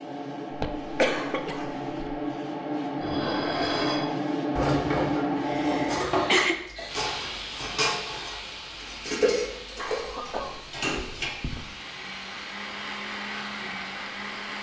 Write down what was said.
(no speech)